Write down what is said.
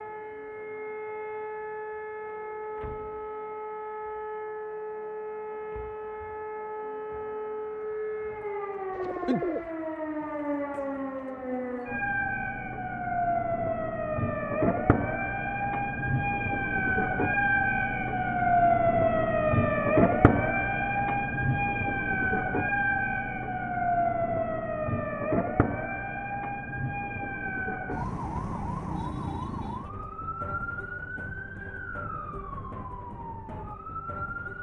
(no speech)